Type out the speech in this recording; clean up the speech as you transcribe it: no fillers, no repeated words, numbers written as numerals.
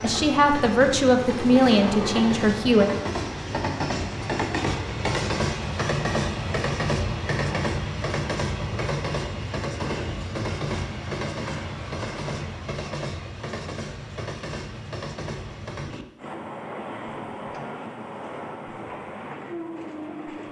as she hath the virtue of the chameleon to change her hue.